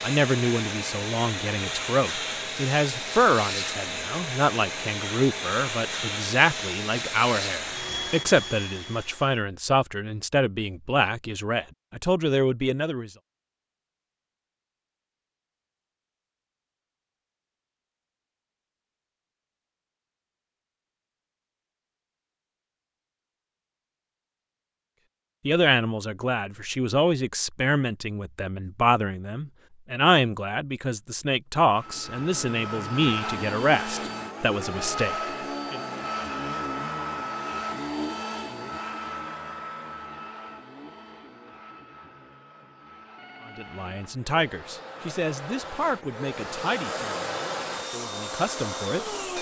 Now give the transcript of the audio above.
I never knew one to be so long getting its growth. It has fur on its head now, not like kangaroo fur, but exactly like our hair, except that it is much finer and softer, and instead of being black, is red. I told her there would be another result. The other animals are glad, for she was always experimenting with them and bothering them, and I am glad because the snake talks, and this enables me to get a rest. That was a mistake. Lions and tigers. She says this park would make a tidy farm if there was any custom for it.